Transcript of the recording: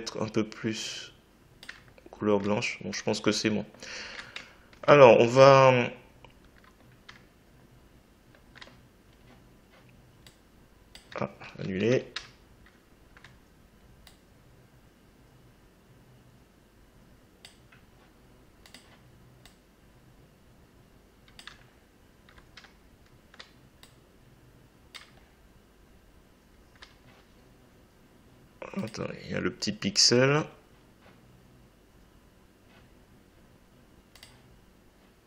Un peu plus couleur blanche. Bon, je pense que c'est bon. Alors, on va... annuler. Attendez, il y a le petit pixel.